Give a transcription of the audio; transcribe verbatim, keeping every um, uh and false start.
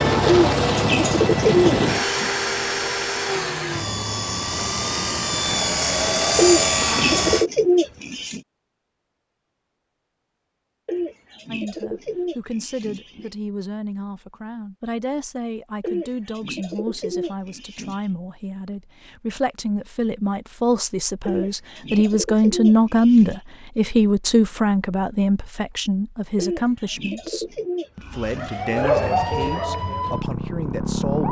I interrupted, who considered that he was earning half a crown. "But I dare say I could do dogs and horses if I was to try more," he added, reflecting that Philip might falsely suppose that he was going to knock under if he were too frank about the imperfection of his accomplishments. Fled to dens and caves upon hearing that Saul